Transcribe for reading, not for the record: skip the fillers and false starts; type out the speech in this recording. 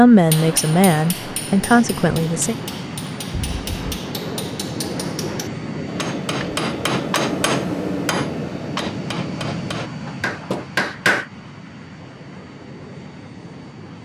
Some men makes a man, and consequently the same.